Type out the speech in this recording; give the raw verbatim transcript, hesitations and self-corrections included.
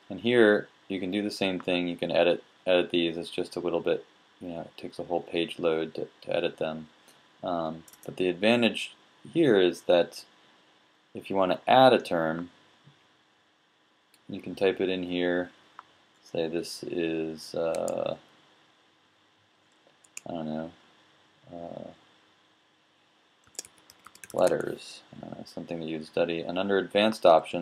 And here you can do the same thing. You can edit edit these. It's just a little bit, you know, it takes a whole page load to, to edit them. Um, but the advantage here is that if you want to add a term, you can type it in here. Say this is, uh, I don't know, uh, letters, uh, something that you'd study. And under advanced options,